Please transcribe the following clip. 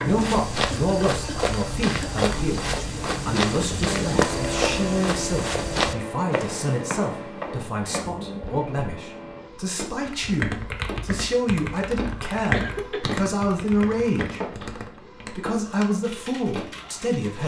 No mop, no rust, no thief and fuel, and the lustrous layers of shimmering silk defied the sun itself to find spot or blemish. To spite you, to show you I didn't care, because I was in a rage, because I was the fool, steady of head.